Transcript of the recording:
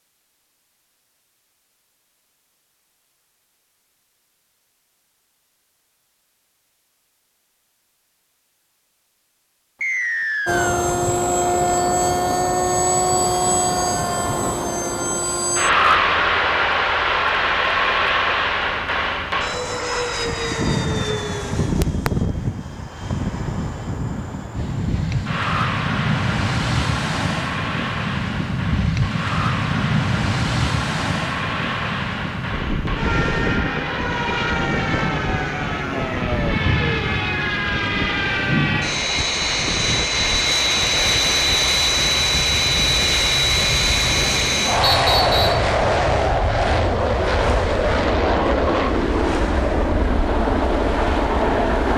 (no speech)